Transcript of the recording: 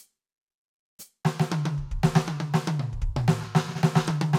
(no speech)